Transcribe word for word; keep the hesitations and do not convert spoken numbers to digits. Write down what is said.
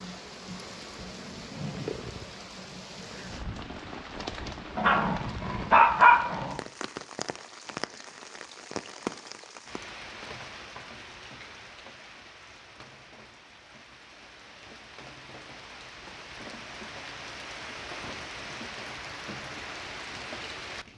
(no speech)